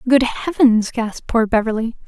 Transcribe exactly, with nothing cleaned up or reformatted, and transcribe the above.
Good heavens, gasped poor Beverly.